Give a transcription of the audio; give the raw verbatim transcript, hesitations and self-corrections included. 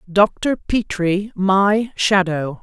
Doctor Petrie, My Shadow.